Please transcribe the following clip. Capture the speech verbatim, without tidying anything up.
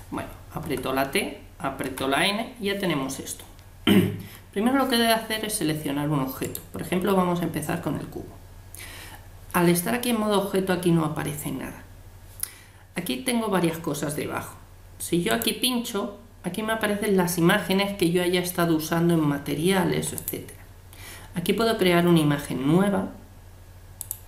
Bueno, aprieto la T, aprieto la N y ya tenemos esto. Primero lo que debe hacer es seleccionar un objeto. Por ejemplo, vamos a empezar con el cubo. Al estar aquí en modo objeto, aquí no aparece nada. Aquí tengo varias cosas debajo. Si yo aquí pincho, aquí me aparecen las imágenes que yo haya estado usando en materiales, etcétera. Aquí puedo crear una imagen nueva.